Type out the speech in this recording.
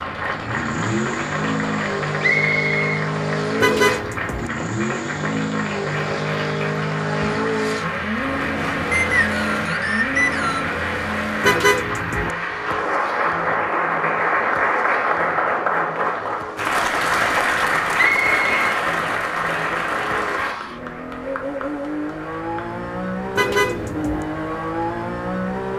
(no speech)